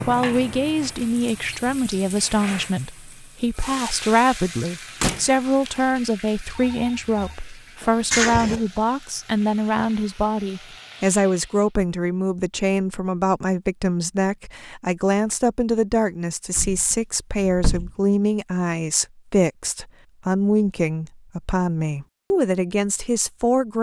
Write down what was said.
While we gazed in the extremity of astonishment, he passed rapidly several turns of a 3-inch rope, first around the box and then around his body. As I was groping to remove the chain from about my victim's neck, I glanced up into the darkness to see 6 pairs of gleaming eyes fixed, unwinking, upon me. With it against his foreground.